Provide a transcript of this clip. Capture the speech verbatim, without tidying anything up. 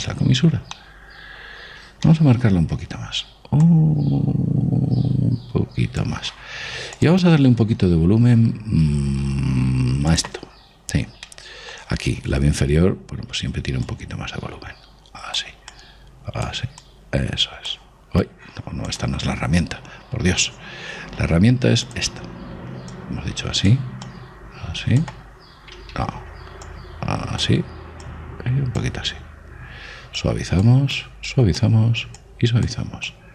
esa comisura. Vamos a marcarla un poquito más. Un poquito más. Y vamos a darle un poquito de volumen a esto. Sí. Aquí, labio inferior, bueno, pues siempre tiene un poquito más de volumen. Así. Así. Eso es. Uy, no, no, esta no es la herramienta. Por Dios. La herramienta es esta. Hemos dicho así. Así. No. Así. Y un poquito así. Suavizamos, suavizamos y suavizamos.